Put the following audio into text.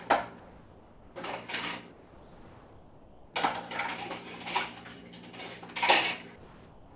(no speech)